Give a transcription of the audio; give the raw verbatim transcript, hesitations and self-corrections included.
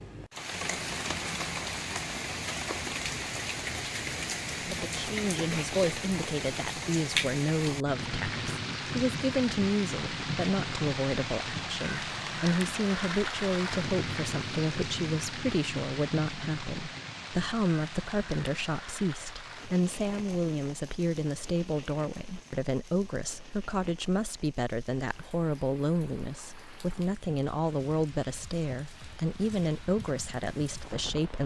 But the change in his voice indicated that these were no love taps. He was given to musing, but not to avoidable action, and he seemed habitually to hope for something which he was pretty sure would not happen. The hum of the carpenter shop ceased, and Sam Williams appeared in the stable doorway. Of an ogress, her cottage must be better than that horrible loneliness, with nothing in all the world but a stair, and even an ogress had at least the shape and